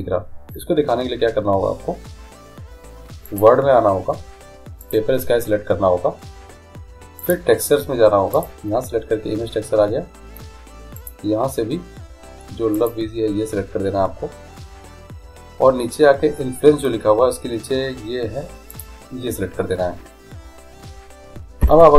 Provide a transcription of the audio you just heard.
दिख रहा। इसको दिखाने के लिए क्या करना होगा, आपको वर्ड में आना होगा, पेपर स्काई सिलेक्ट करना होगा, फिर टेक्सचर्स में जाना होगा, यहाँ सिलेक्ट करके इमेज टेक्सचर आ गया। यहाँ से भी जो लव वीजी है ये सिलेक्ट कर देना है आपको, और नीचे आके इन्फ्लुएंस जो लिखा हुआ है उसके नीचे ये है, ये सिलेक्ट कर देना है। अब आप